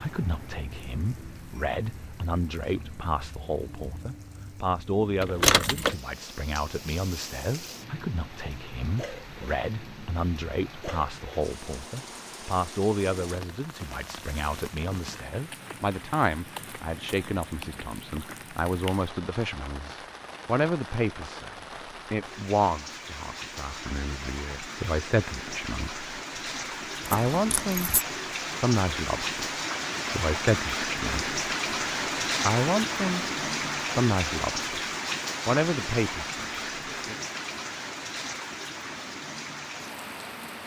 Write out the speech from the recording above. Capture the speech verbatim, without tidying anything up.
I could not take him, red and undraped, past the hall porter, past all the other residents who might spring out at me on the stairs. I could not take him, red and undraped, past the hall porter, past all the other residents who might spring out at me on the stairs. By the time I had shaken off Missus Thompson, I was almost at the fisherman's. Whatever the papers said, it was the hottest afternoon of the year. So I said to the fisherman, I want some, some nice lobster. So I said to the fisherman, I want some, some nice lobster. Whatever the papers said.